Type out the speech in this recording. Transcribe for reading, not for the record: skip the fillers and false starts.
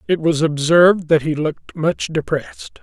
It was observed that he looked much depressed.